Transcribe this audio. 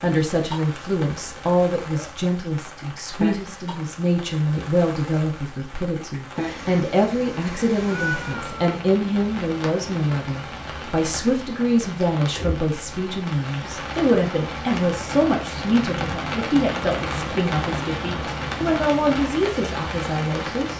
Under such an influence all that was gentlest and sweetest in his nature might well develop with rapidity, and every accidental roughness, and in him there was no other, by swift degrees vanish from both speech and manners. It would have been ever so much sweeter to him if he had dealt with Spring off his defeat, when no more diseases off his hiatus.